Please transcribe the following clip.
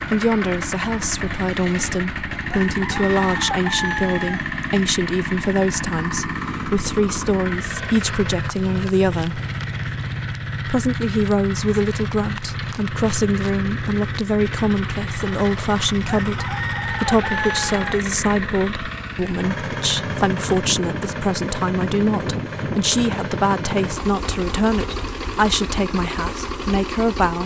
"And yonder is the house," replied Ormiston, pointing to a large ancient building, ancient even for those times, with 3 stories, each projecting over the other. Presently he rose with a little grunt, and crossing the room, unlocked a very commonplace and old-fashioned cupboard, the top of which served as a sideboard. Woman, which, thank fortune, at this present time I do not, and she had the bad taste not to return it, I should take my hat, make her a bow,